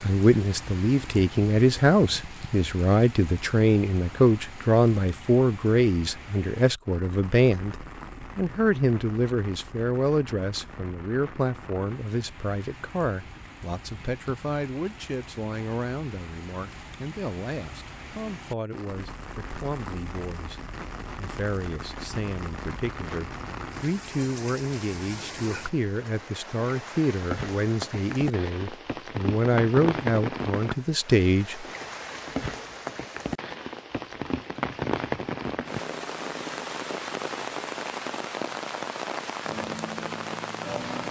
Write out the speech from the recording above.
I witnessed the leave-taking at his house, his ride to the train in a coach drawn by 4 greys under escort of a band, and heard him deliver his farewell address from the rear platform of his private car. "Lots of petrified wood chips lying around," I remarked, "and they'll last." Tom thought it was the Twombly boys, nefarious Sam in particular. We two were engaged to appear at the Star Theatre Wednesday evening, and when I rode out onto the stage,